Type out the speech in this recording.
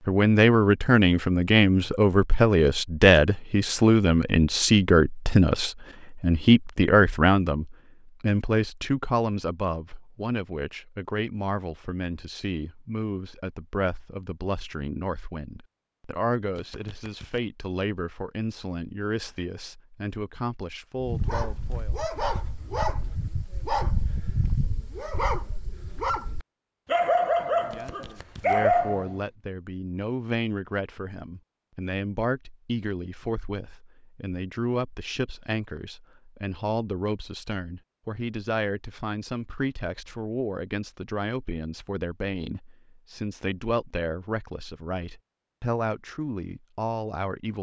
For when they were returning from the games over Peleus dead, he slew them in sea-girt Tinus, and heaped the earth round them, and placed 2 columns above, one of which, a great marvel for men to see, moves at the breath of the blustering north wind. At Argos it is his fate to labour for insolent Eurystheus, and to accomplish full 12 toils. Wherefore let there be no vain regret for him. And they embarked eagerly forthwith, and they drew up the ship's anchors, and hauled the ropes astern, for he desired to find some pretext for war against the Dryopians for their bane, since they dwelt there reckless of right. Tell out truly all our evil